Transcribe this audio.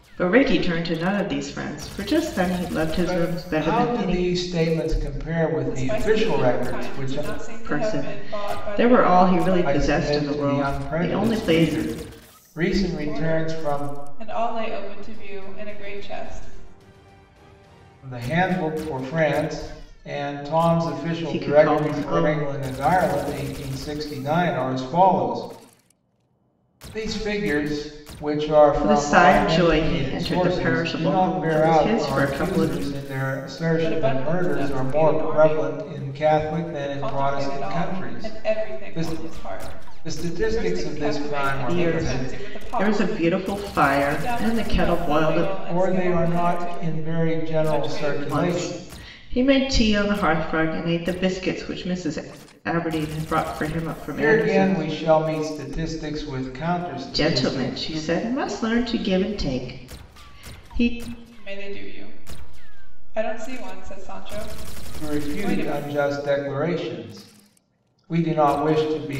But Ricky turned to none of these friends, for just then he loved his rooms better than any. How do these statements compare with the official records, which person? They were all he really possessed in the world. The only place. Recent returns from. And all lay open to view in a great chest. The handbook for France and Tom's official directory for England and Ireland, 1869, are as follows. These figures, which are from the sigh of joy he entered the perishable home that was his for a couple of years. Their assertion that murders are more prevalent in Catholic than in Protestant countries. The statistics of this crime are limited. There was a beautiful fire, and the kettle boiled it. Or they are not in very general circulation. He made tea on the hearthrug and ate the biscuits which Mrs. Aberdeen had brought for him up from Anderson. Here again we shall meet statistics with counter-statistics. Gentlemen, she said, must learn to give and take. May they do you? I don't see one, said Sancho. To refute unjust declarations. We do not wish to be